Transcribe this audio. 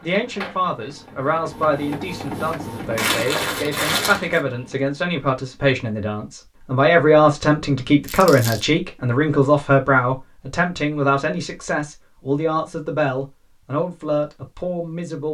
The ancient fathers, aroused by the indecent dances of those days, gave emphatic evidence against any participation in the dance, and by every art attempting to keep the colour in her cheek and the wrinkles off her brow, attempting, without any success, all the arts of the belle, an old flirt, a poor miserable